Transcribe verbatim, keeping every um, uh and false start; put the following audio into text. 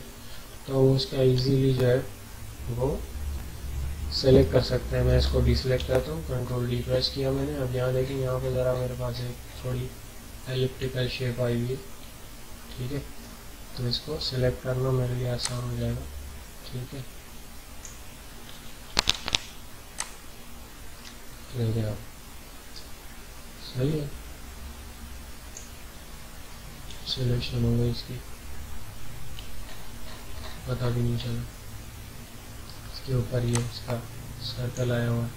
तो उसका इजीली जो है वो सेलेक्ट कर सकते हैं। मैं इसको डिसेलेक्ट करता हूँ, कंट्रोल डी प्रेस किया मैंने। अब यहाँ देखें, यहाँ पे ज़रा मेरे पास एक थोड़ी एलिप्टिकल शेप आई हुई है, ठीक है। तो इसको सेलेक्ट करना मेरे लिए आसान हो जाएगा, ठीक है। देखिए आप, सही है, सिलेक्शन हो गई इसकी, पता भी नहीं चला। इसके ऊपर ये इसका सर्कल आया हुआ है,